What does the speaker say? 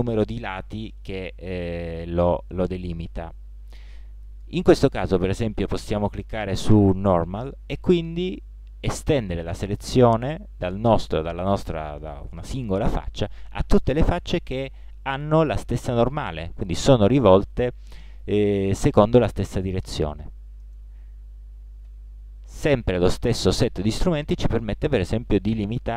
numero di lati che lo delimita. In questo caso, per esempio, possiamo cliccare su Normal e quindi estendere la selezione da una singola faccia a tutte le facce che hanno la stessa normale, quindi sono rivolte secondo la stessa direzione. Sempre lo stesso set di strumenti ci permette per esempio di limitare